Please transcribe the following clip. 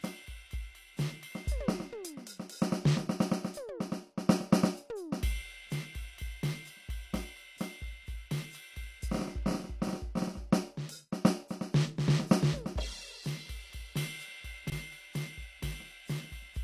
(no speech)